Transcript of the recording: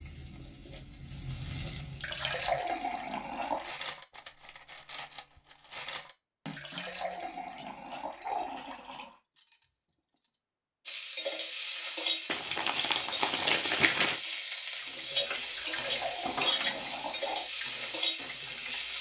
(no speech)